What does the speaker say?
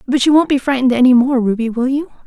But you won't be frightened anymore, Ruby, will you?